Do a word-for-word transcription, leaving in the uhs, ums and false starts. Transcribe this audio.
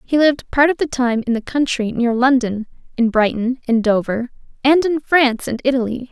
He lived part of the time in the country near London, in Brighton, in Dover, and in France and Italy.